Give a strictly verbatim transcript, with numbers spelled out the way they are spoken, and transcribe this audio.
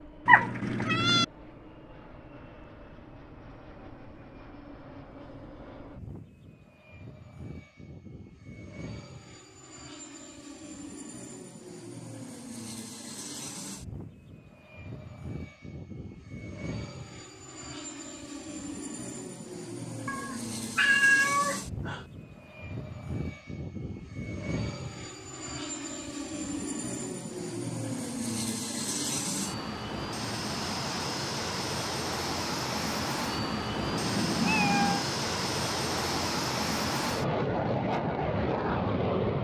(no speech)